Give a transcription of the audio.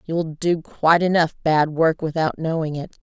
You'll do quite enough bad work without knowing it.